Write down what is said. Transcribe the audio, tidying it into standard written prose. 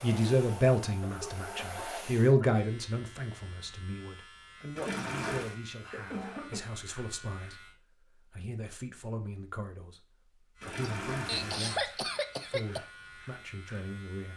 You deserve a belting, Master Matcham, for your ill guidance and unthankfulness to Meerwood. And what you deserve he shall have. His house is full of spies. I hear their feet follow me in the corridors. I hear them bring me forward, Matcham trailing in the rear.